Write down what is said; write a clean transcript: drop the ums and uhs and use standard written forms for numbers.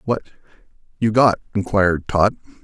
"What you got?" inquired Tot.